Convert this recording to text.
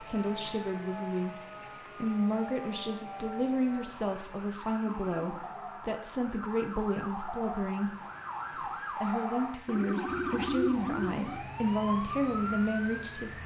Kendall shivered visibly, and Margaret was just delivering herself of a final blow that sent the great bully off blubbering, and her linked fingers were shielding her eyes. Involuntarily the man reached his